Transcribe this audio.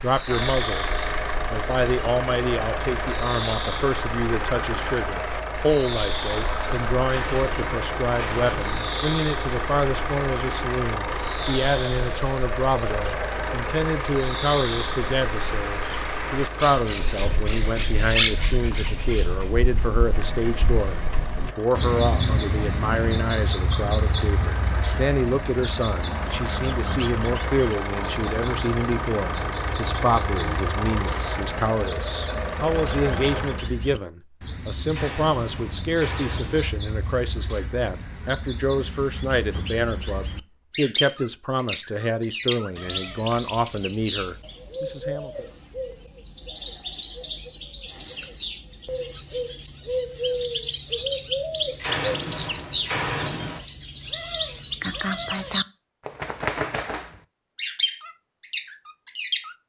Drop your muzzles, and by the Almighty I'll take the arm off the first of you that touches trigger. Hold, I say, then drawing forth the prescribed weapon, flinging it to the farthest corner of the saloon, he added in a tone of bravado, intended to encowardice his adversary. He was proud of himself when he went behind the scenes at the theater, or waited for her at the stage door, and bore her off under the admiring eyes of a crowd of gapers. Then he looked at her son, and she seemed to see him more clearly than she had ever seen him before. His foppery, his meanness, his cowardice. How was the engagement to be given? A simple promise would scarce be sufficient in a crisis like that. After Joe's first night at the Banner Club, he had kept his promise to Hattie Sterling and had gone often to meet her. Mrs. Hamilton.